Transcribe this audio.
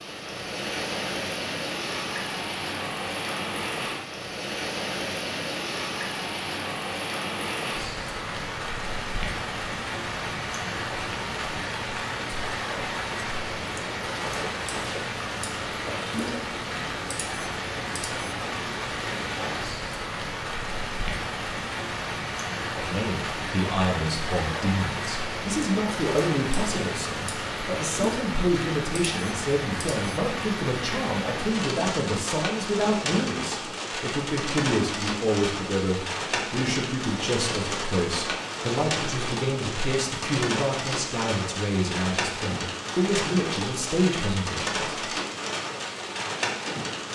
The Isles of Demons. This is not the only possible sin, but the self-imposed limitation in certain films might give them a charm akin to that of the signs without words. It would be curious to be always together. We should be just of place. The light which was beginning to pierce the pure darkness gathered its rays around his friend, who was rich in the stage presentation.